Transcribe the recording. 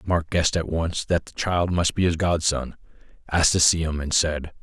Mark guessed at once that the child must be his godson, asked to see him, and said,